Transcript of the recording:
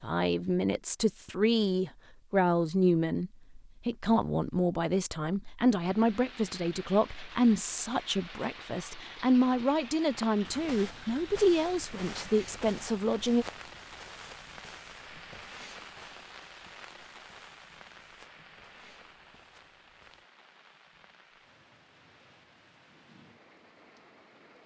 5 minutes to 3, growled Newman. It can't want more by this time, and I had my breakfast at 8 o'clock, and such a breakfast, and my right dinner time too. Nobody else went to the expense of lodging.